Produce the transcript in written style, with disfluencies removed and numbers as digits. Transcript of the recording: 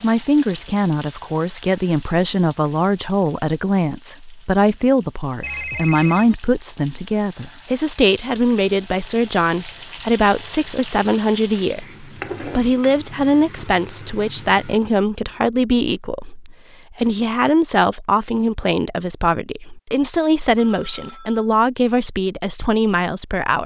My fingers cannot, of course, get the impression of a large whole at a glance, but I feel the parts, and my mind puts them together. His estate had been rated by Sir John at about 600 or 700 a year, but he lived at an expense to which that income could hardly be equal, and he had himself often complained of his poverty. Instantly set in motion, and the law gave our speed as 20 miles per hour.